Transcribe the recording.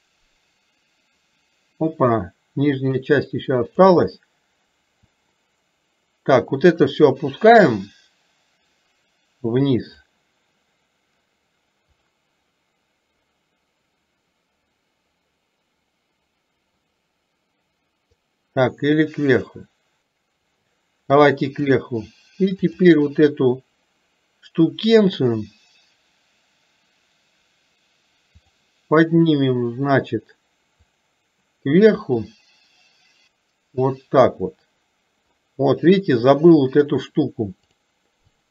Опа, нижняя часть еще осталась. Так, вот это все опускаем вниз. Так, или кверху. Давайте кверху. И теперь вот эту штукенцию поднимем, значит, кверху. Вот так вот. Вот, видите, забыл вот эту штуку.